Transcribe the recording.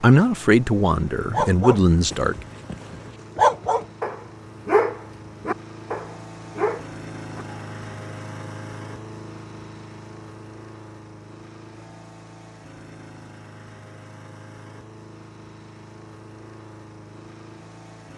I'm not afraid to wander in woodlands dark.